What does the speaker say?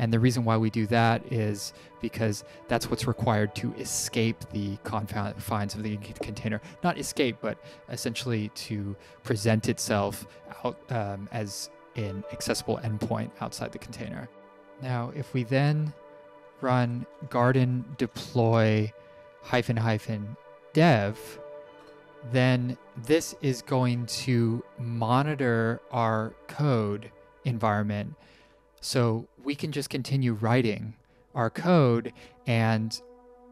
And the reason why we do that is because that's what's required to escape the confines of the container. Not escape, but essentially to present itself out as an accessible endpoint outside the container. Now, if we then run garden deploy --dev, then this is going to monitor our code environment. So we can just continue writing our code, and